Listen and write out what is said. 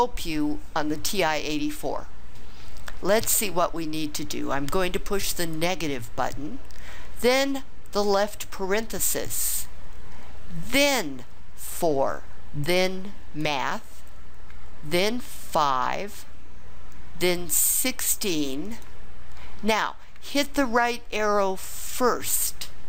help you on the TI-84. Let's see what we need to do. I'm going to push the negative button, then the left parenthesis, then 4, then math, then 5, then 16. Now, hit the right arrow first